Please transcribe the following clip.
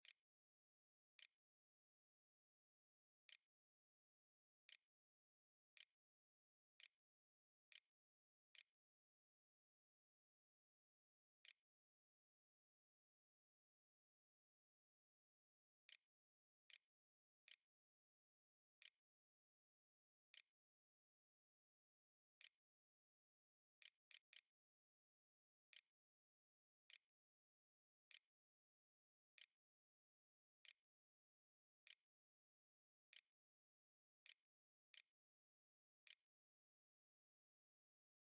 (no speech)